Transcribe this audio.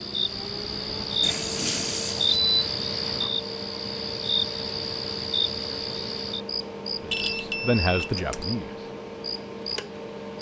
Then has the Japanese.